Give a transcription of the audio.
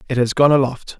It has gone aloft.